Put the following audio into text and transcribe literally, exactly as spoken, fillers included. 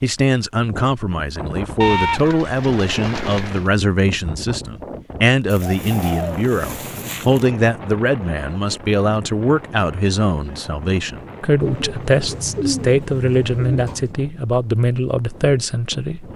He stands uncompromisingly for the total abolition of the reservation system and of the Indian Bureau, holding that the red man must be allowed to work out his own salvation. Record which attests the state of religion in that city about the middle of the third century,